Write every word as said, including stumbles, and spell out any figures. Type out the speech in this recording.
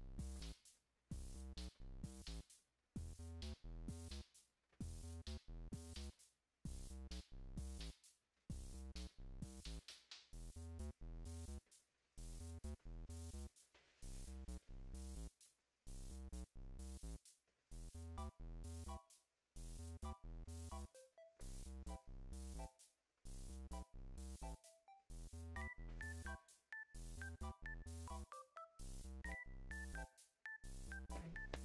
(no speech)